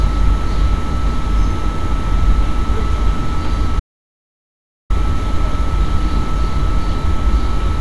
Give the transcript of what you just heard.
(no speech)